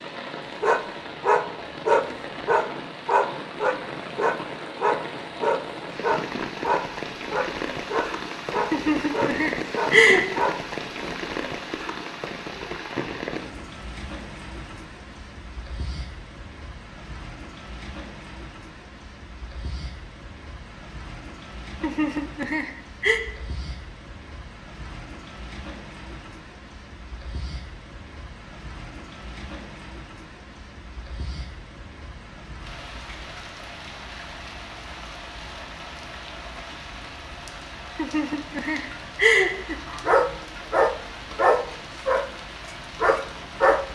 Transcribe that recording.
(no speech)